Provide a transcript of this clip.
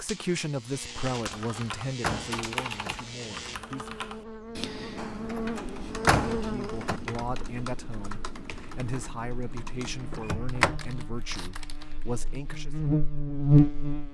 execution of this prelate was intended as a warning to more people abroad and at home, and his high reputation for learning and virtue was anxious.